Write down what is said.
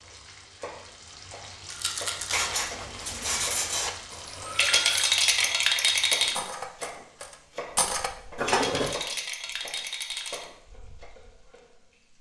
(no speech)